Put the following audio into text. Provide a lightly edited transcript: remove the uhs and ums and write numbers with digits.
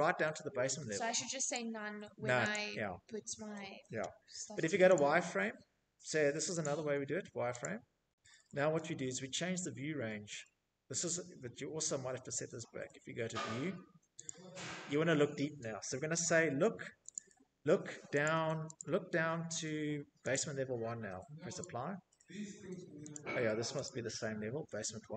right down to the basement level. So I should just say none when I put my stuff. But if you go to wireframe, so this is another way we do it, wireframe. Now what we do is we change the view range. This is, but you also might have to set this back. If you go to view, you want to look deep now. So we're going to say look down to basement level 1 now. Press apply. Oh yeah, this must be the same level, basement 1.